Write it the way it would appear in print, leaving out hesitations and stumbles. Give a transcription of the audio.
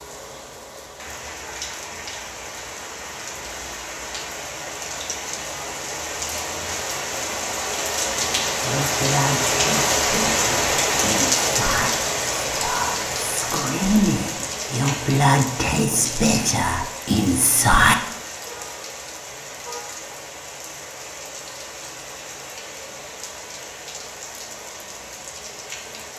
Your blood tastes better inside.